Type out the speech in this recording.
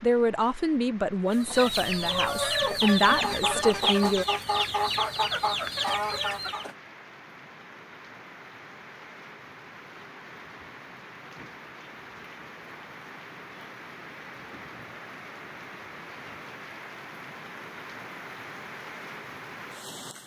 There would often be but one sofa in the house, and that is to hang your...